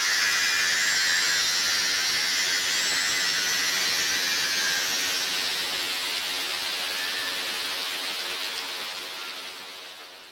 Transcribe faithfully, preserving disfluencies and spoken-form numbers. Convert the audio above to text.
(no speech)